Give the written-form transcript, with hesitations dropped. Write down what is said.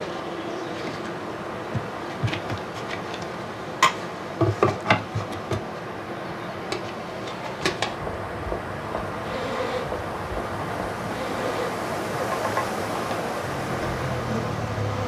(no speech)